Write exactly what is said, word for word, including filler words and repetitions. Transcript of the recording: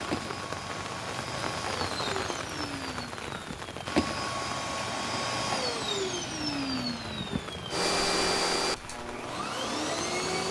(no speech)